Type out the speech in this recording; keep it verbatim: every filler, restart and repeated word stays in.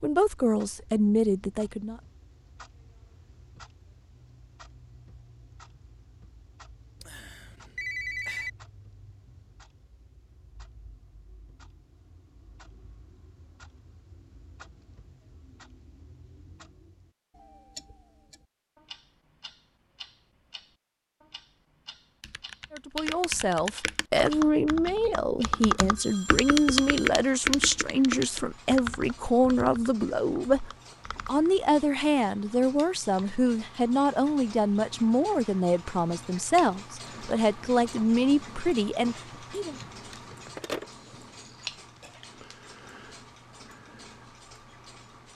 When both girls admitted that they could not... yourself. Every mail, he answered, brings me letters from strangers from every corner of the globe. On the other hand, there were some who had not only done much more than they had promised themselves, but had collected many pretty and even...